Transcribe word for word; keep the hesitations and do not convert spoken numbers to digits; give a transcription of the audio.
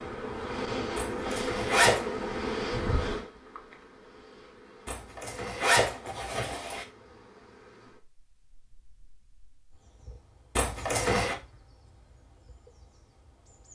(no speech)